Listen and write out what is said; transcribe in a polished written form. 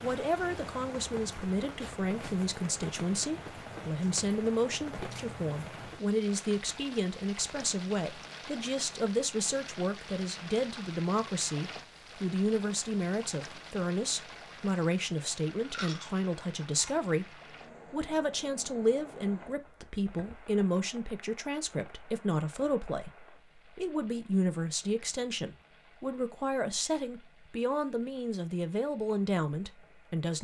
Whatever the congressman is permitted to frank to his constituency, let him send in the motion picture form, when it is the expedient and expressive way. The gist of this research work that is dead to the democracy through the university merits of thoroughness, moderation of statement, and final touch of discovery, would have a chance to live and grip the people in a motion picture transcript, if not a photoplay. It would be university extension, would require a setting beyond the means of the available endowment, and does